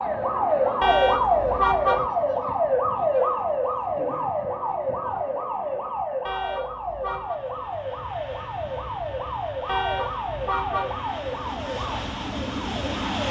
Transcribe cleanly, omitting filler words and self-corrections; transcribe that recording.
(no speech)